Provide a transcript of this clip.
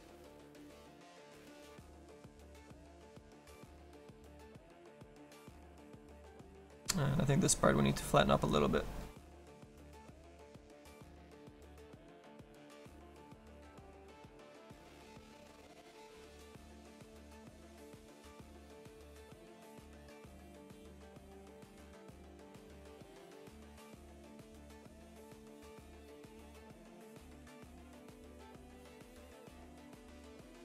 And I think this part we need to flatten up a little bit.